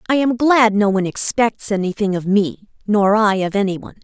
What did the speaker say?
I am glad no one expects anything of me, nor I of anyone.